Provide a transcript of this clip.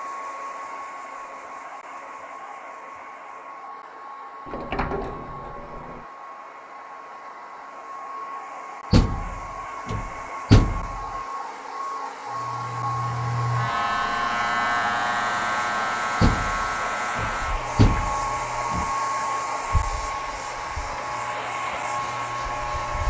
(no speech)